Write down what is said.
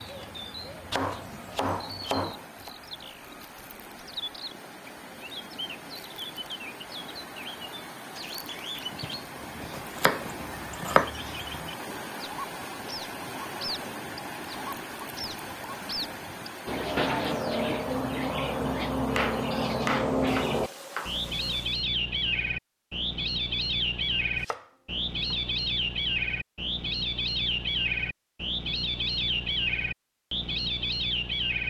(no speech)